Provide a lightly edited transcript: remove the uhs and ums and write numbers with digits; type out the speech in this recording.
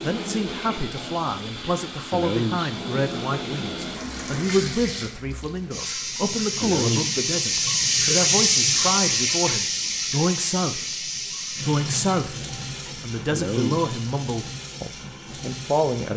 Then it seemed happy to fly and pleasant to follow behind great white wings, and he was with the 3 flamingos, up in the cool above the desert, and their voices cried before him, going south, and the desert below him mumbled, and falling at